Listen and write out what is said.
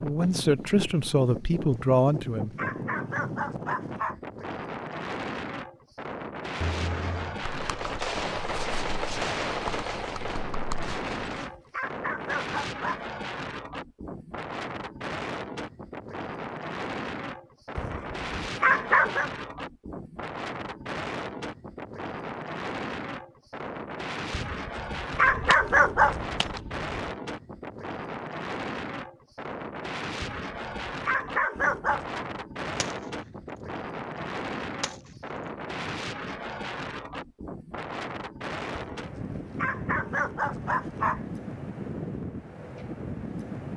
When Sir Tristram saw the people drawn to him,